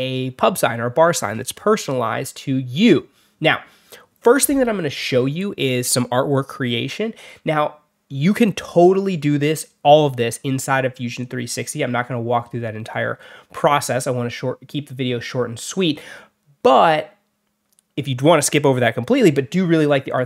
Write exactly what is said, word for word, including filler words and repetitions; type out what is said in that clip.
a pub sign or a bar sign that's personalized to you. Now, first thing that I'm going to show you is some artwork creation. Now, you can totally do this, all of this inside of Fusion three sixty. I'm not going to walk through that entire process. I want to short, keep the video short and sweet. But if you want to skip over that completely, but do really like the art